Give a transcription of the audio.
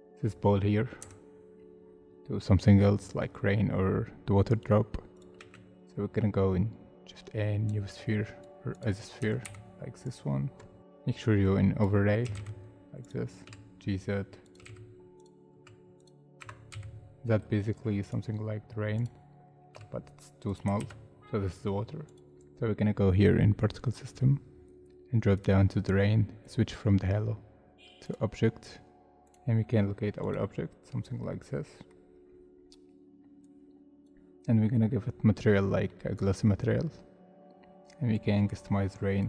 this ball here to something else like rain or the water drop. So we're gonna go in just a new sphere or isosphere like this one. Make sure you're in overlay like this, GZ. That basically is something like the rain, but it's too small. So this is the water. So we're gonna go here in particle system and drop down to the rain, switch from the halo to object, and we can locate our object, something like this. And we're gonna give it material like a glossy material, and we can customize rain